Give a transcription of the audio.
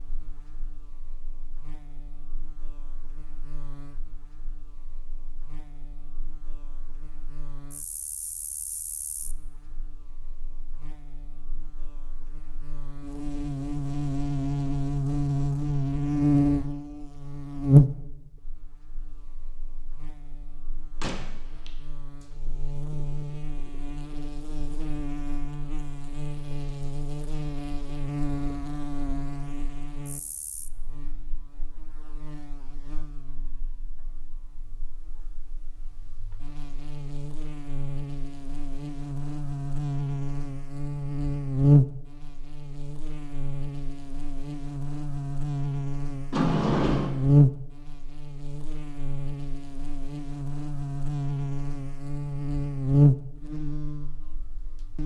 (no speech)